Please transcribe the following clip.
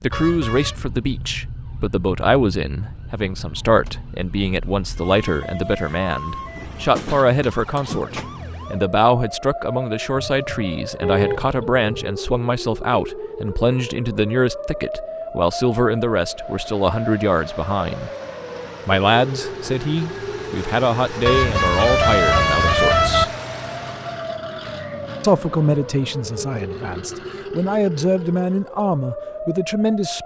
The crews raced for the beach, but the boat I was in, having some start, and being at once the lighter and the better manned, shot far ahead of her consort, and the bow had struck among the shoreside trees, and I had caught a branch and swung myself out, and plunged into the nearest thicket, while Silver and the rest were still 100 yards behind. "My lads," said he, "we've had a hot day and are all tired and out of sorts." Philosophical meditations as I advanced, when I observed a man in armor, with a tremendous